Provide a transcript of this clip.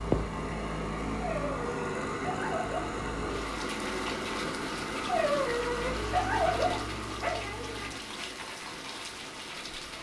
(no speech)